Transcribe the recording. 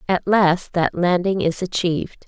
At last that landing is achieved.